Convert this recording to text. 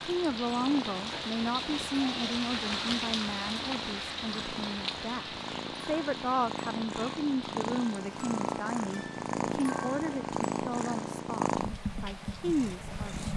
King of Loango may not be seen eating or drinking by man or beast under pain of death. Favorite dog having broken into the room where the king was dining, the king ordered it to be killed on the spot by king's